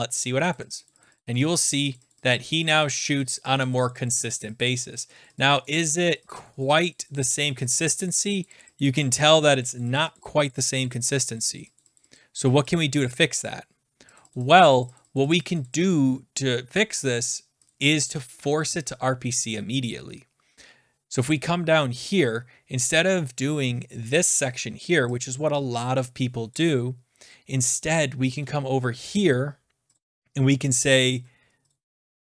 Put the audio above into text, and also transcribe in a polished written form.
Let's see what happens. And you'll see that he now shoots on a more consistent basis. Now, is it quite the same consistency? You can tell that it's not quite the same consistency. So what can we do to fix that? Well, what we can do to fix this is to force it to RPC immediately. So if we come down here, instead of doing this section here, which is what a lot of people do, instead we can come over here and we can say